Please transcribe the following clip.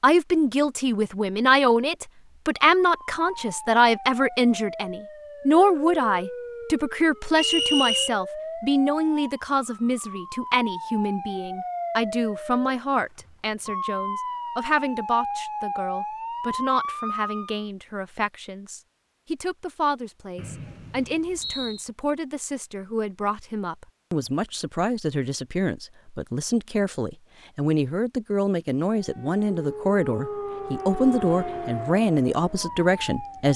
I have been guilty with women, I own it, but am not conscious that I have ever injured any. Nor would I, to procure pleasure to myself, be knowingly the cause of misery to any human being. I do, from my heart, answered Jones, of having debauched the girl, but not from having gained her affections. He took the father's place, and in his turn supported the sister who had brought him up. He was much surprised at her disappearance, but listened carefully, and when he heard the girl make a noise at one end of the corridor, he opened the door and ran in the opposite direction, as